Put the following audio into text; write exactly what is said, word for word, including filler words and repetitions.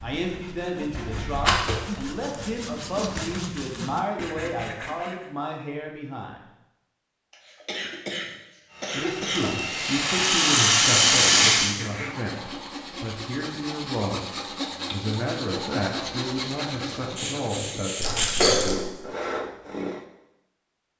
I emptied them into the trough and left him above me to admire the way I parted my hair behind. It is true, you succeeded in step-by-stepping to our tent, but here you were wrong. As a matter of fact, we would not have slept at all without your company.